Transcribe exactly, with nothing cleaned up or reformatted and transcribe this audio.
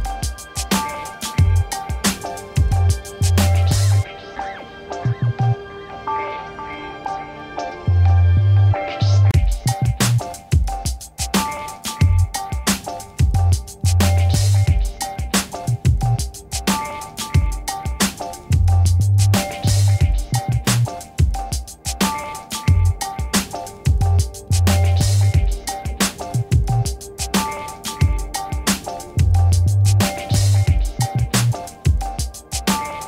(no speech)